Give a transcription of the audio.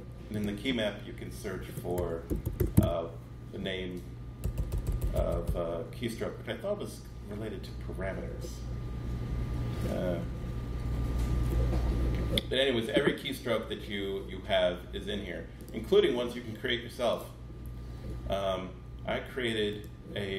And in the key map, you can search for the name of keystroke, which I thought was related to parameters. But anyways, every keystroke that you have is in here, including ones you can create yourself. I created a